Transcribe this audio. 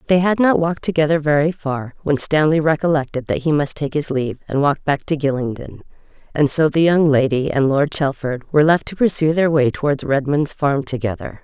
They had not walked together very far when Stanley recollected that he must take his leave and walk back to Gillingden, and so the young lady and Lord Chelford were left to pursue their way towards Redmond's farm together.